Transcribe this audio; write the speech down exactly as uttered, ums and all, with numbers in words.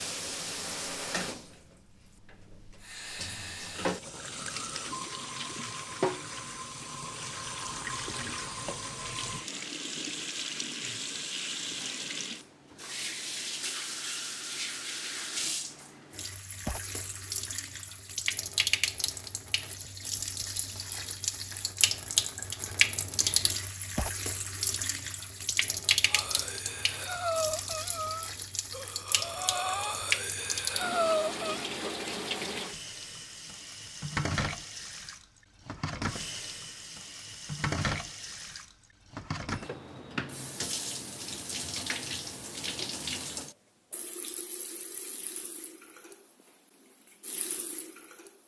(no speech)